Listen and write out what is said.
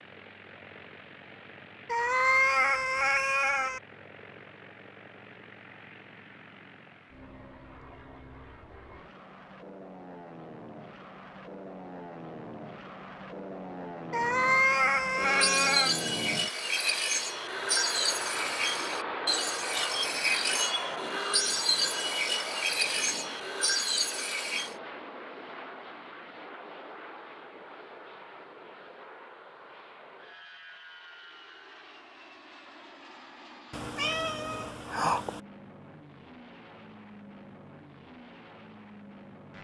(no speech)